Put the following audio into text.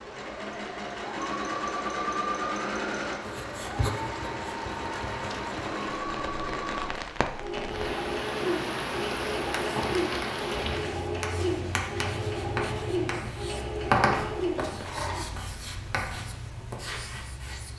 (no speech)